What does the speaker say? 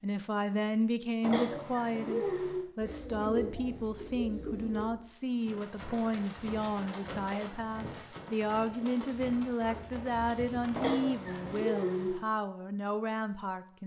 And if I then became disquieted, let stolid people think who do not see what the point is beyond which I have passed. The argument of intellect is added unto evil will and power. No rampart can